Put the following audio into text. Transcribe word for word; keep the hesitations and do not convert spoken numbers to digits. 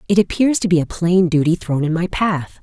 It appears to be a plain duty thrown in my path.